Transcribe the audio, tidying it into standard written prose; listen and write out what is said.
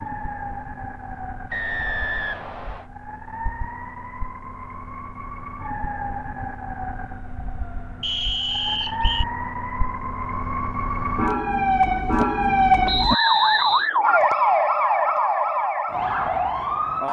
(no speech)